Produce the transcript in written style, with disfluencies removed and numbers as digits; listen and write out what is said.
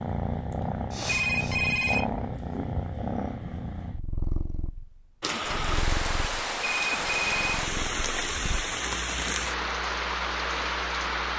(no speech)